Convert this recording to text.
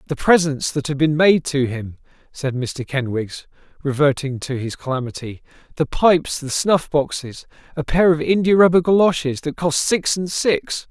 "The presents that have been made to him," said Mr. Kenwigs, reverting to his calamity. "The pipes, the snuff-boxes, a pair of India-rubber goloshes that cost 6 and 6.